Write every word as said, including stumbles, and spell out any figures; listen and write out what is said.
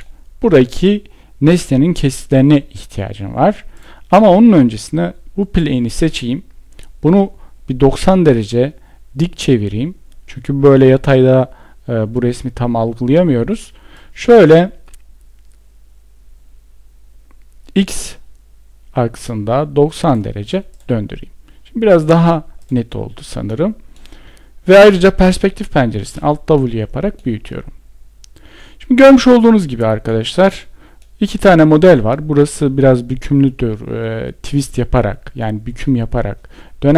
buradaki nesnenin kesitlerine ihtiyacım var. Ama onun öncesinde bu plane'i seçeyim. Bunu bir doksan derece dik çevireyim. Çünkü böyle yatayda e, bu resmi tam algılayamıyoruz. Şöyle X aksında doksan derece döndüreyim. Şimdi biraz daha net oldu sanırım. Ve ayrıca perspektif penceresini Alt W yaparak büyütüyorum. Şimdi görmüş olduğunuz gibi arkadaşlar iki tane model var. Burası biraz bükümlüdür. E, twist yaparak yani büküm yaparak dönen